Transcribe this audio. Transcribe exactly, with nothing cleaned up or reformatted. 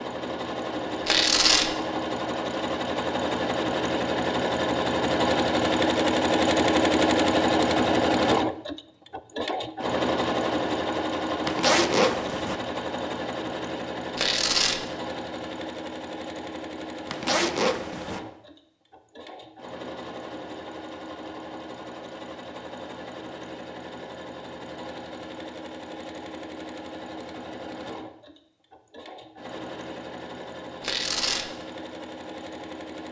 (no speech)